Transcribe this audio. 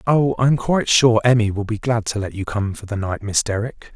Oh, I'm quite sure Emmy will be glad to let you come for the night, Miss Derrick.